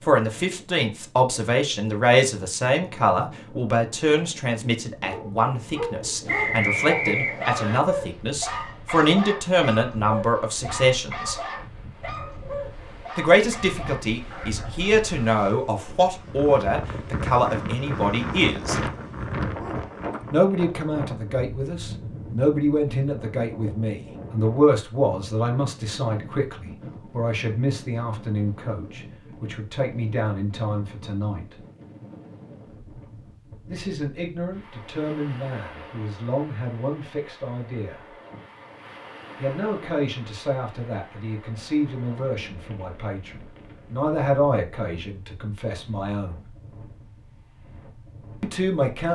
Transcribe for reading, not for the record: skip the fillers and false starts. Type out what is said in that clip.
For in the 15th observation, the rays of the same colour will by turns transmitted at one thickness, and reflected at another thickness for an indeterminate number of successions. The greatest difficulty is here to know of what order the colour of any body is. Nobody had come out of the gate with us, nobody went in at the gate with me, and the worst was that I must decide quickly, or I should miss the afternoon coach, which would take me down in time for tonight. This is an ignorant, determined man who has long had one fixed idea. He had no occasion to say after that he had conceived an aversion for my patron. Neither had I occasion to confess my own. You too may count